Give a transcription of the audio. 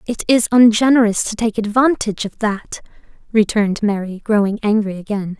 "It is ungenerous to take advantage of that," returned Mary, growing angry again.